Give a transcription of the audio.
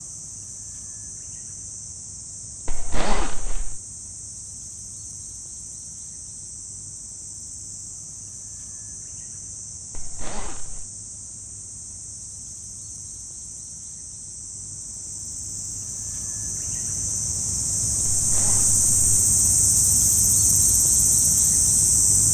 (no speech)